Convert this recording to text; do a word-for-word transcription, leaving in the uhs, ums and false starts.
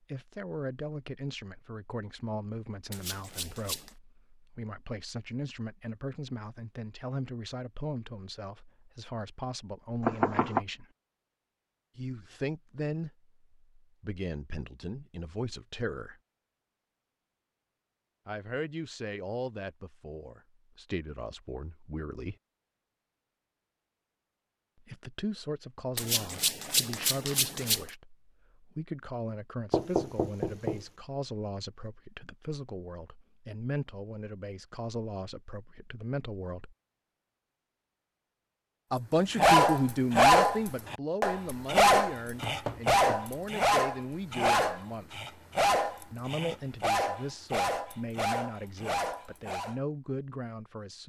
If there were a delicate instrument for recording small movements in the mouth and throat, we might place such an instrument in a person's mouth and then tell him to recite a poem to himself, as far as possible, only in imagination. "You think, then," began Pendleton in a voice of terror. "I've heard you say all that before," stated Osborne, wearily. If the two sorts of causal laws could be sharply distinguished, we could call an occurrence physical when it obeys causal laws appropriate to the physical world, and mental when it obeys causal laws appropriate to the mental world. "A bunch of people who do nothing but blow in the money we earn and do more in a day than we do in a month. Nominal entities of this sort may or may not exist, but there is no good ground for assuming